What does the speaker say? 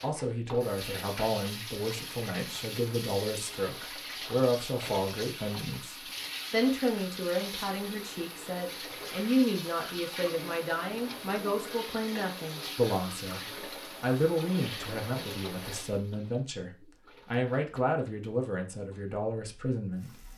Also he told Arthur how Balin, the worshipful knight, shall give the dollar a stroke, whereof shall fall great vengeance. Then turning to her and patting her cheek, said, And you need not be afraid of my dying. My ghost will claim nothing. Balan said, I little need to have met with you at this sudden adventure. I am right glad of your deliverance out of your dolorous imprisonment.